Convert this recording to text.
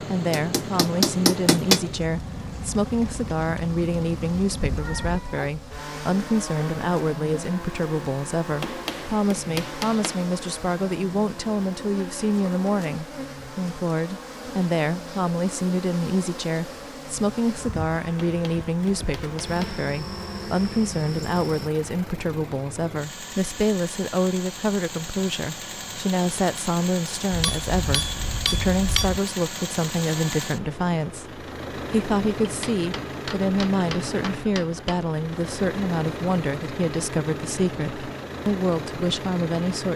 And there, calmly seated in an easy-chair, smoking a cigar and reading an evening newspaper was Rathbury, unconcerned and outwardly as imperturbable as ever. Promise me, Mr. Spargo, that you won't tell him until you've seen me in the morning," he implored. And there, calmly seated in an easy-chair, smoking a cigar and reading an evening newspaper was Rathbury, unconcerned and outwardly as imperturbable as ever. Miss Bayliss had already recovered her composure. She now sat somber and stern as ever, returning Spargo's look with something of indifferent defiance. He thought he could see that in her mind a certain fear was battling with a certain amount of wonder that he had discovered the secret. The world to wish harm of any sort